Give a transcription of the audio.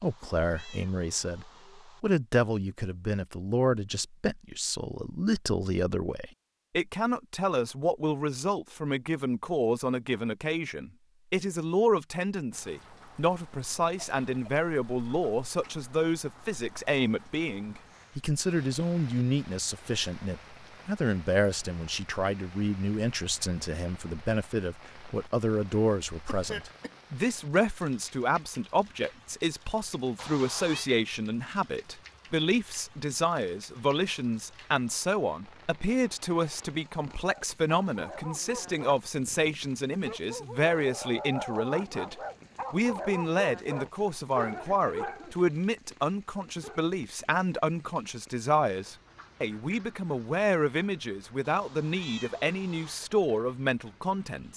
"Oh, Claire," Amory said, "what a devil you could have been if the Lord had just bent your soul a little the other way." It cannot tell us what will result from a given cause on a given occasion. It is a law of tendency, not a precise and invariable law such as those of physics aim at being. He considered his own uniqueness sufficient, and it rather embarrassed him when she tried to read new interests into him for the benefit of what other adorers were present. This reference to absent objects is possible through association and habit. Beliefs, desires, volitions, and so on appeared to us to be complex phenomena consisting of sensations and images variously interrelated. We have been led in the course of our inquiry to admit unconscious beliefs and unconscious desires. We become aware of images without the need of any new store of mental contents.